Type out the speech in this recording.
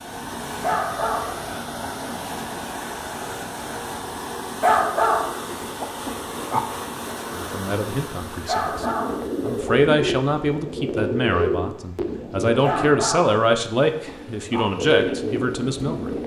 Out of the Hitbox precinct. I'm afraid I shall not be able to keep that mare I bought, and as I don't care to sell her, I should like, if you don't object, to give her to Miss Milbury.